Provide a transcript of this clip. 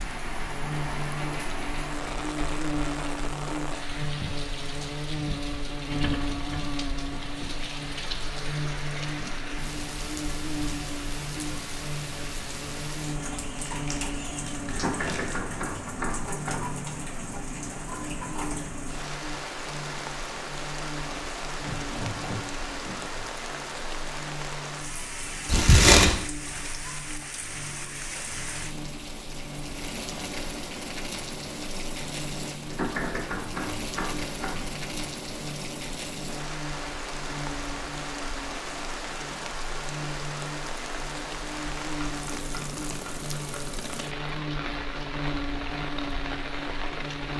(no speech)